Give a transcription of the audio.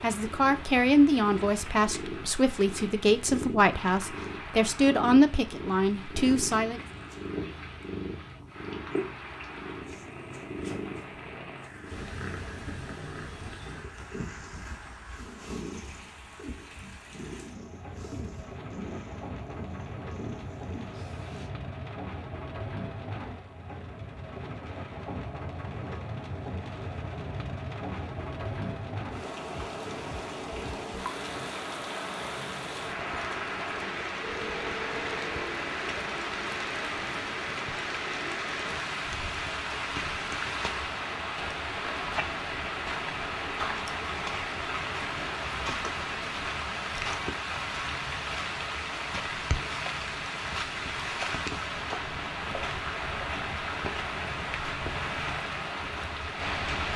As the car carrying the envoys passed swiftly through the gates of the White House, there stood on the picket line 2 silent